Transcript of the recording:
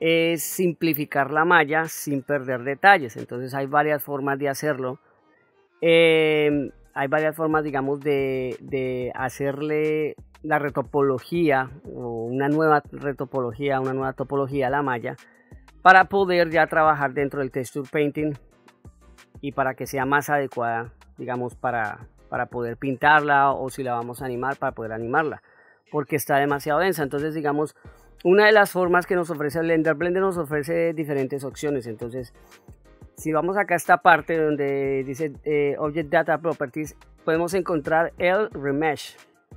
es simplificar la malla sin perder detalles. Entonces hay varias formas de hacerlo. Hay varias formas, digamos, de hacerle la retopología o una nueva retopología, una nueva topología a la malla para poder ya trabajar dentro del texture painting y para que sea más adecuada, digamos, para poder pintarla, o si la vamos a animar, para poder animarla, porque está demasiado densa. Entonces, digamos, una de las formas que nos ofrece Blender nos ofrece diferentes opciones. Entonces, si vamos acá a esta parte donde dice Object Data Properties, podemos encontrar el Remesh.